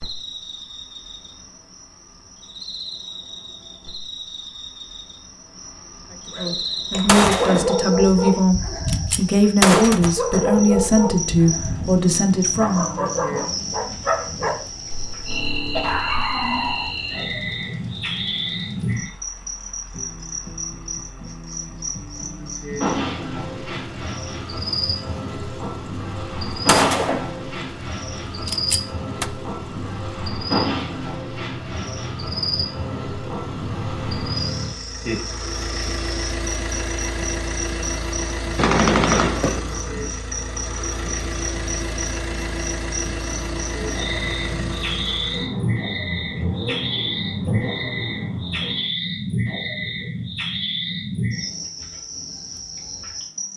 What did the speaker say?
And made first a tableau vivant. He gave no orders, but only assented to, or dissented from.